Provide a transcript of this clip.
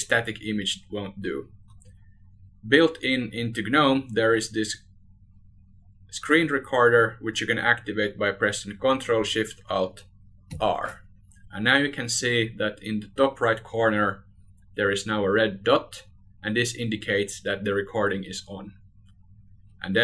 static image won't do. Built into GNOME, there is this screen recorder which you can activate by pressing Ctrl-Shift-Alt-R. And now you can see that in the top right corner there is now a red dot, and this indicates that the recording is on. And then